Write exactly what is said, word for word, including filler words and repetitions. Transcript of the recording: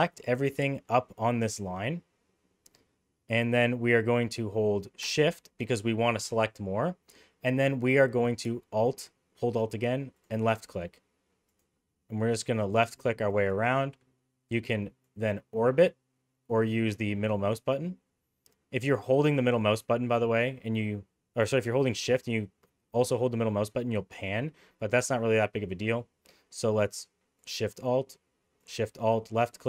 select everything up on this line. And then we are going to hold Shift because we want to select more. And then we are going to Alt, hold Alt again, and left click. And we're just going to left click our way around. You can then orbit or use the middle mouse button. If you're holding the middle mouse button, by the way, and you, or sorry, if you're holding Shift and you also hold the middle mouse button, you'll pan, but that's not really that big of a deal. So let's Shift Alt, Shift Alt, left click.